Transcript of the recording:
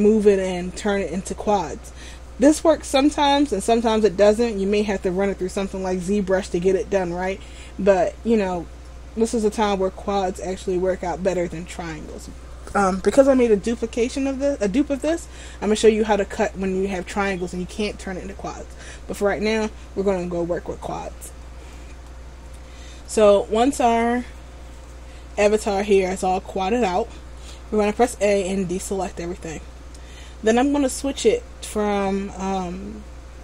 move it and turn it into quads. This works sometimes and sometimes it doesn't. You may have to run it through something like ZBrush to get it done right. But, you know, this is a time where quads actually work out better than triangles. Because I made a dupe of this, I'm going to show you how to cut when you have triangles and you can't turn it into quads. But for right now, we're going to go work with quads. So once our avatar here is all quadded out, we're going to press A and deselect everything. Then I'm going to switch it from